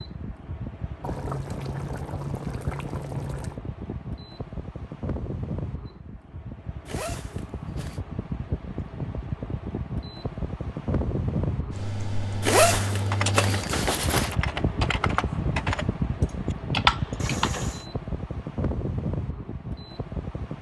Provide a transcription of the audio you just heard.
(no speech)